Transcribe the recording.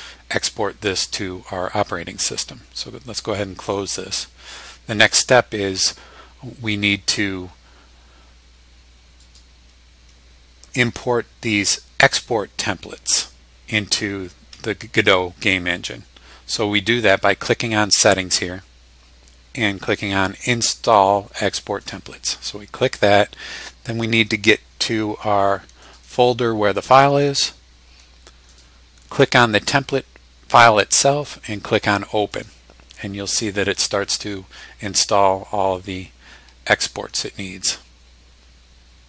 export this to our operating system. So let's go ahead and close this. The next step is we need to import these export templates into the Godot game engine. So we do that by clicking on Settings here and clicking on Install Export Templates. So we click that, then we need to get to our folder where the file is, click on the template file itself and click on Open, and you'll see that it starts to install all of the exports it needs.